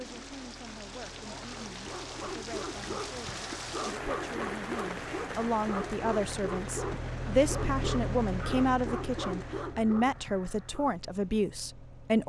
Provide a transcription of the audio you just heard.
returning from her work in the evening, with the rake on her shoulder and the pitcher in her hand, along with the other servants. This passionate woman came out of the kitchen and met her with a torrent of abuse. An